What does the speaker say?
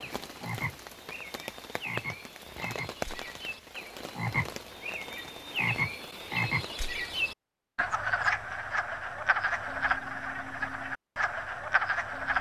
(no speech)